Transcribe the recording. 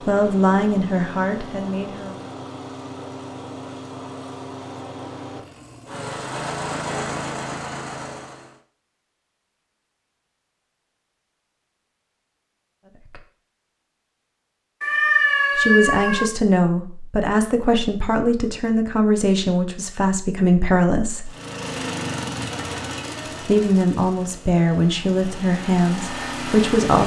Love lying in her heart had made her She was anxious to know, but asked the question partly to turn the conversation, which was fast becoming perilous, leaving them almost bare when she lifted her hands, which was all